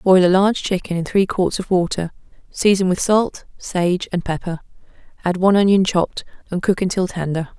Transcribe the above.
Boil a large chicken in 3 quarts of water. Season with salt, sage and pepper. Add 1 onion chopped and cook until tender.